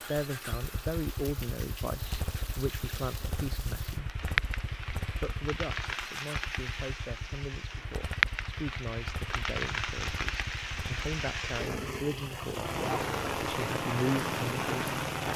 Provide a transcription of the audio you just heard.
there they found a very ordinary device to which was clamped a piece of metal. But for the dust that might have been placed there 10 minutes before, scrutinised the conveying authorities and came back carrying the original report, which had been moved from the prison.